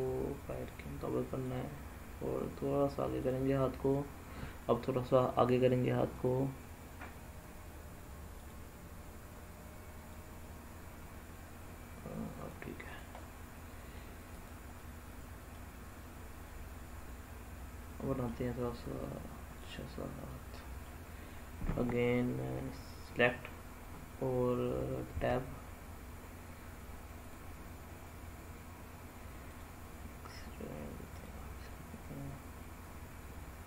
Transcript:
Fire के मुताबिक करना है और थोड़ा सा आगे करेंगे हाथ को। अब थोड़ा सा आगे करेंगे हाथ को, ठीक है। बनाते हैं थोड़ा सा अच्छा सा हाथ। अगेन सेलेक्ट और टैब,